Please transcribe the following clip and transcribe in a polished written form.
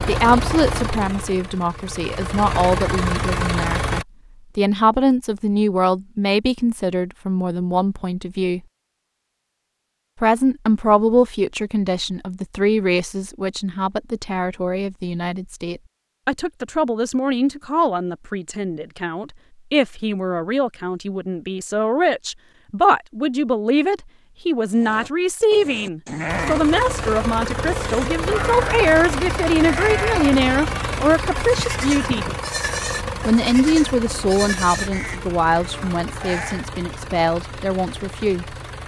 The absolute supremacy of democracy is not all that we meet with in America. The inhabitants of the New World may be considered from more than one point of view. Present and probable future condition of the three races which inhabit the territory of the United States. I took the trouble this morning to call on the pretended Count. If he were a real Count, he wouldn't be so rich. But, would you believe it? He was not receiving. So the master of Monte Cristo gives himself airs befitting a great millionaire or a capricious beauty. When the Indians were the sole inhabitants of the wilds from whence they have since been expelled, their wants were few.